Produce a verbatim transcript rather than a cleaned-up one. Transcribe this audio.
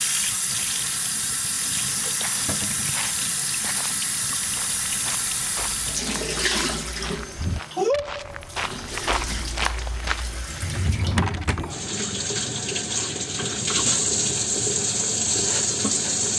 (no speech)